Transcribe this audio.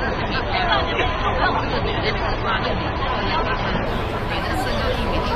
(no speech)